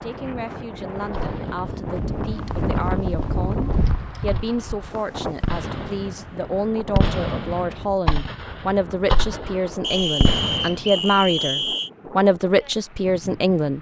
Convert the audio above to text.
taking refuge in London after the defeat of the army of Conde. He had been so fortunate as to please the only daughter of Lord Holland, one of the richest peers in England, and he had married her.